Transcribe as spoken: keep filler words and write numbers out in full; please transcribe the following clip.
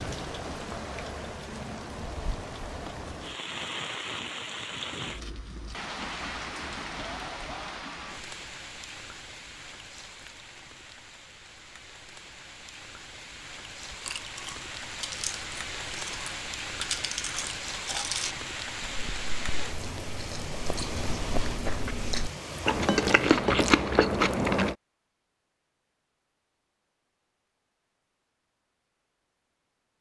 (no speech)